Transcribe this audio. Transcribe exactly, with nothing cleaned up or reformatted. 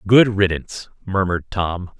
"Good riddance," murmured Tom.